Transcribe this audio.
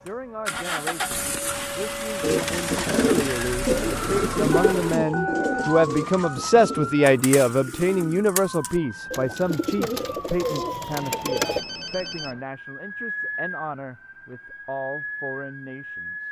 During our generation, this has been among the men who have become obsessed with the idea of obtaining universal peace by some cheap patent panacea, affecting our national interests and honor with all foreign nations.